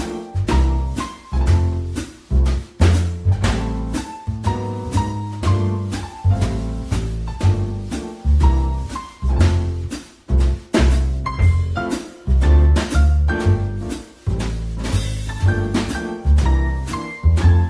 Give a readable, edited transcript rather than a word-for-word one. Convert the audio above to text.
(no speech)